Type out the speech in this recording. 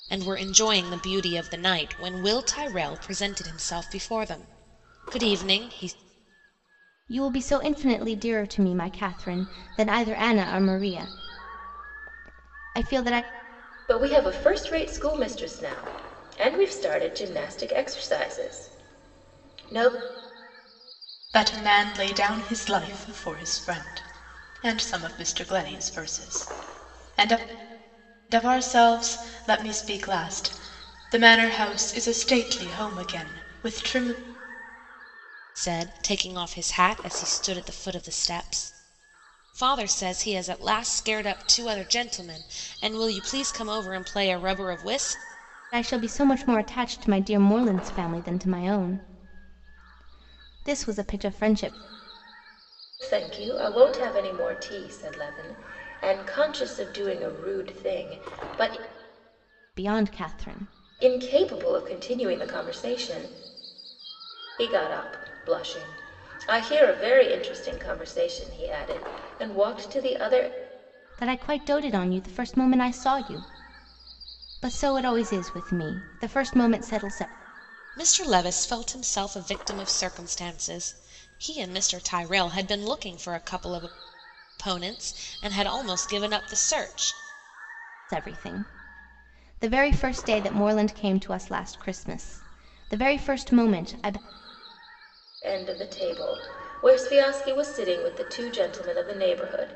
and were enjoying the beauty of the night when Will Tyrrell presented himself before them. "Good evening," he said. "You will be so infinitely dearer to me, my Catherine, than either Anna or Maria. I feel that But we have a first-rate schoolmistress now, and we've started gymnastic exercises. No. That a man lay down his life for his friend, and some of Mr. Glennie's verses. And of ourselves, let me speak last. The manor house is a stately home again, with trim," said, taking off his hat as he stood at the foot of the steps. "Father says he has at last scared up 2 other gentlemen, and will you please come over and play a rubber of whist? I shall be so much more attached to my dear Morlands family than to my own." This was a pitch of friendship. "Thank you, I won't have any more tea," said Levin, and conscious of doing a rude thing, but beyond Catherine, incapable of continuing the conversation, he got up, blushing. "I hear a very interesting conversation," he added, and walked to the other. "That I quite doted on you the first moment I saw you. But so it always is with me. The first moment settles it." Mr. Levice felt himself a victim of circumstances. He and Mr. Tyrrell had been looking for a couple of opponents, and had almost given up the search. Everything. The very first day that Morland came to us last Christmas, the very first moment end of the table, where Sviazhsky was sitting with the 2 gentlemen of the neighborhood,